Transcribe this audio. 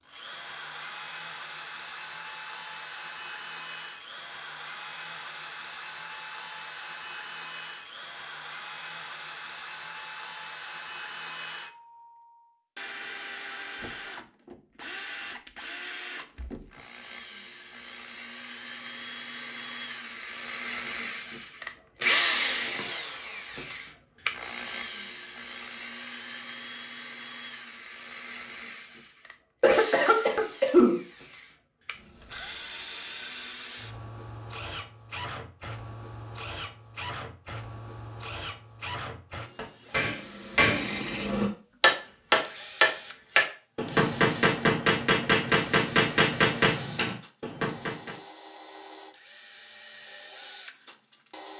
(no speech)